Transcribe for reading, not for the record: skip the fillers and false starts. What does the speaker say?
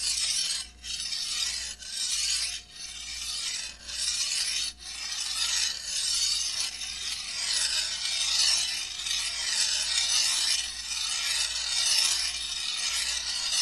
(no speech)